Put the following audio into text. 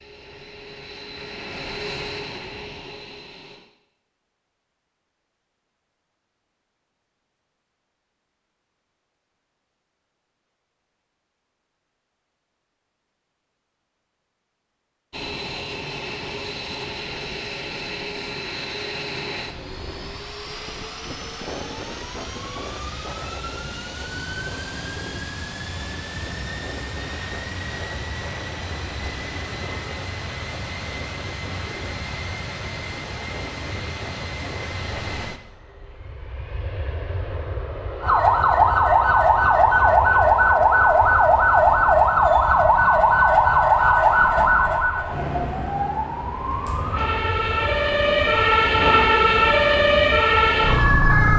(no speech)